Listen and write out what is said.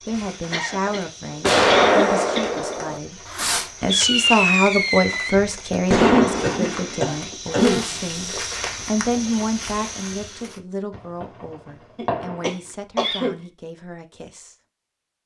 There had been a shower of rain when his crib was flooded. As she saw how the boy first carried the basket with the dinner over the stream, and then he went back and lifted the little girl over, and when he set her down, he gave her a kiss.